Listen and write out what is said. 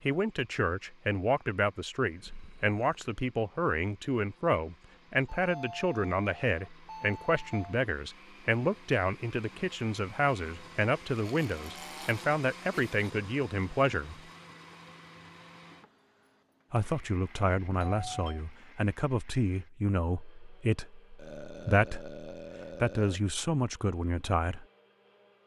He went to church and walked about the streets, and watched the people hurrying to and fro, and patted the children on the head, and questioned beggars, and looked down into the kitchens of houses and up to the windows, and found that everything could yield him pleasure. "I thought you looked tired when I last saw you, and a cup of tea, you know, that does you so much good when you're tired."